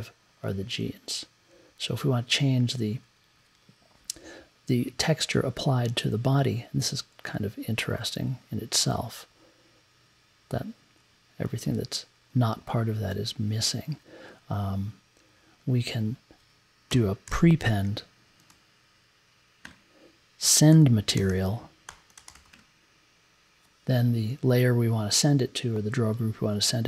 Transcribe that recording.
are the genes. So if we want to change the texture applied to the body, and this is kind of interesting in itself, that everything that's not part of that is missing. We can do a prepend, send material, then the layer we want to send it to, or the draw group we want to send